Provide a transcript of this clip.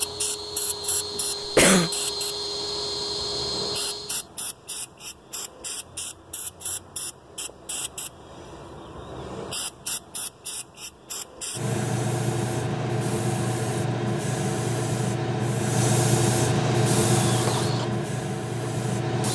(no speech)